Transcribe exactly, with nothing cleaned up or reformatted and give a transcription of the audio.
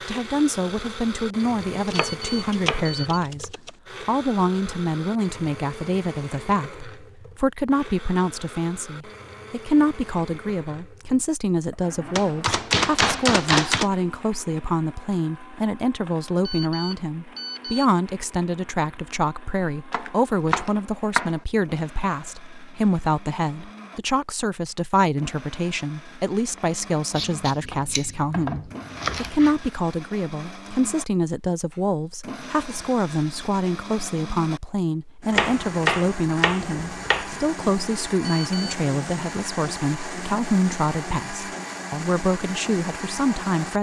To have done so would have been to ignore the evidence of two hundred pairs of eyes, all belonging to men willing to make affidavit of the fact, for it could not be pronounced a fancy. It cannot be called agreeable, consisting as it does of wolves, half a score of them squatting closely upon the plain, and at intervals loping around him. Beyond extended a tract of chalk prairie, over which one of the horsemen appeared to have passed, him without the head. The chalk surface defied interpretation, at least by skill such as that of Cassius Calhoun. It cannot be called agreeable, consisting as it does of wolves, half a score of them squatting closely upon the plain, and at intervals loping around him. Still closely scrutinizing the trail of the headless horseman, Calhoun trotted past, where Broken Shoe had for some time fretted